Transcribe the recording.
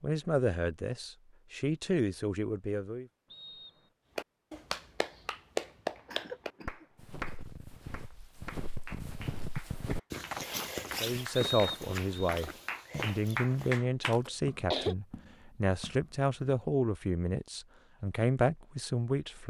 When his mother heard this, she too thought it would be a very... So he set off on his way, and inconvenient old sea captain now slipped out of the hall a few minutes and came back with some wheat flour.